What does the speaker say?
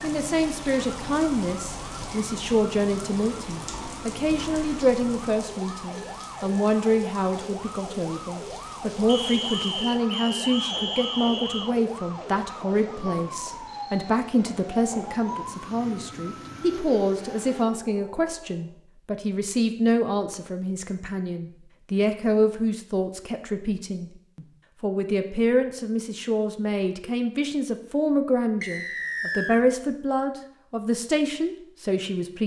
In the same spirit of kindness, Mrs. Shaw journeyed to Milton, occasionally dreading the first meeting and wondering how it would be got over, but more frequently planning how soon she could get Margaret away from that horrid place and back into the pleasant comforts of Harley Street. He paused as if asking a question, but he received no answer from his companion, the echo of whose thoughts kept repeating. For with the appearance of Mrs. Shaw's maid came visions of former grandeur, of the Beresford blood, of the station, so she was pleased